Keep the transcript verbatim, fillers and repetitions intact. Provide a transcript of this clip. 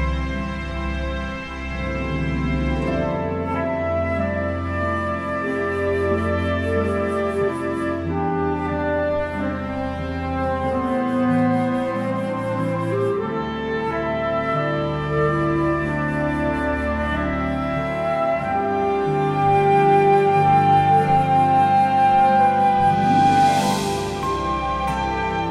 (no speech)